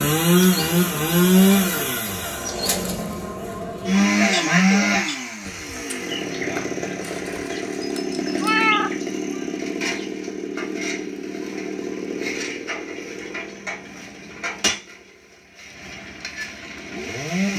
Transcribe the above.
(no speech)